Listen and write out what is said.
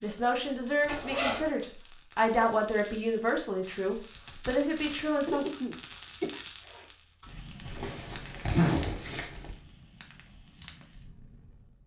This notion deserves to be considered. I doubt whether it be universally true, but if it be true in some...